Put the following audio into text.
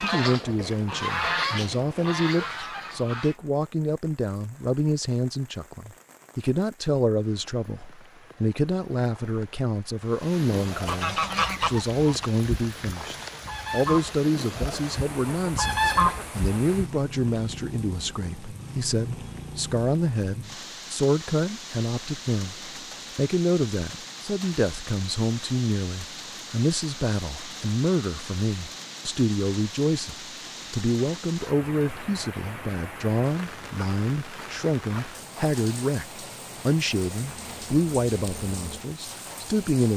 He went to his own chair, and as often as he looked, saw Dick walking up and down, rubbing his hands and chuckling. He could not tell her of his trouble, and he could not laugh at her accounts of her own melancholy, which was always going to be finished. All those studies of Bessie's head were nonsense, and they merely brought your master into a scrape. He said, "Scar on the head, sword cut, and optic nerve. Make a note of that. Sudden death comes home too nearly, and this is battle and murder for me." The studio rejoicing, to be welcomed over effusively by a drawn, lined, shrunken, haggard wreck, unshaven, blue-white about the nostrils, stooping in